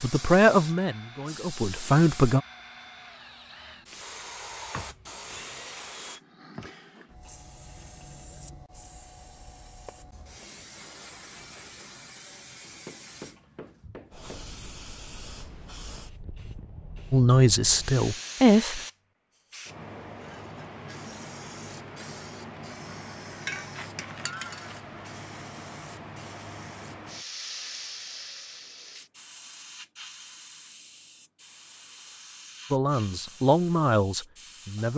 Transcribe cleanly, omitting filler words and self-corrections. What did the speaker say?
But the prayer of men going upward found Pagani. All noise is still. If the lands, long miles, never